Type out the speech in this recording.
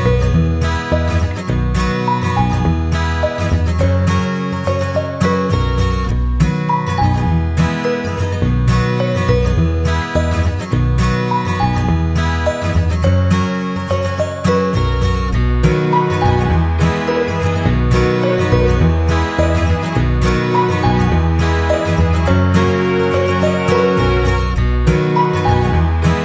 (no speech)